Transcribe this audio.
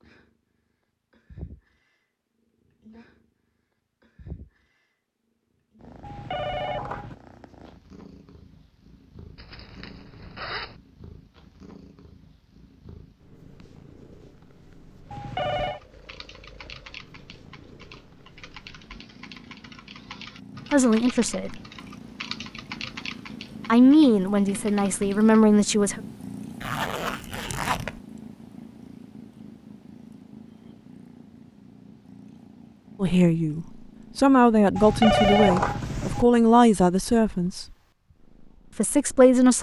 Ja. Puzzling interested. I mean, Wendy said nicely, remembering that she was her. I hear you. Somehow they had got into the way of calling Liza the servants. For 6 blades in a